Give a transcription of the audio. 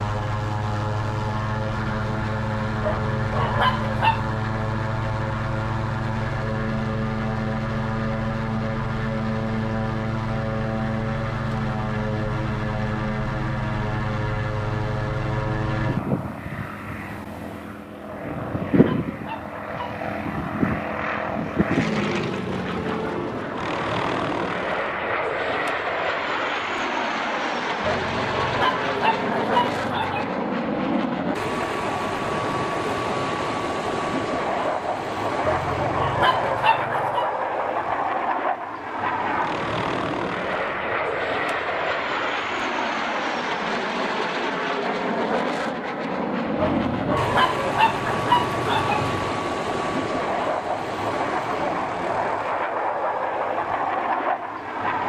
(no speech)